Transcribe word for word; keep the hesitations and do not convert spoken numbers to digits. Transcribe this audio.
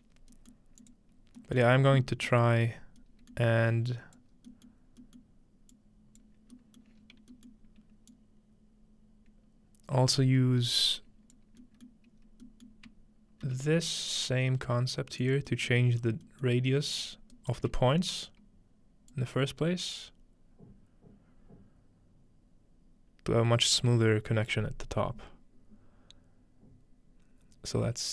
But yeah, I'm going to try and also use this same concept here to change the radius of the points in the first place to have a much smoother connection at the top. So let's